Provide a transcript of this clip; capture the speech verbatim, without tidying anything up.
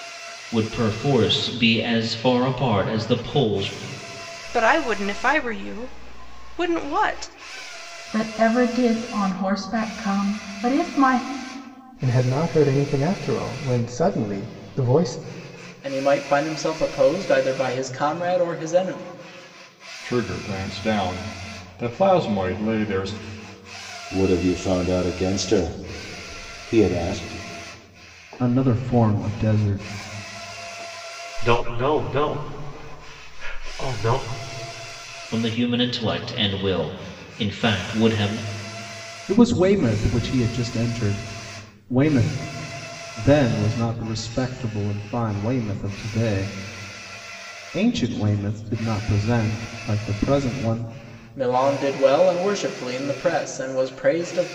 would perforce be as far apart as the poles. But I wouldn't if I were you. Wouldn't what? That ever did on horseback come, but if my... And had not heard anything after all, when suddenly the voice... And he might find himself opposed either by his comrade or his enemy. Trigger glanced down. The plasmoid lay there. What have you found out against her? He had asked. Another form of desert. No, no, no. Oh, no. From the human intellect and will, in fact, would have... It was Weymouth which he had just entered. Weymouth then was not the respectable and fine Weymouth of today. Ancient Weymouth did not present, like the present one. Milon did well and worshipfully in the press, and was praised of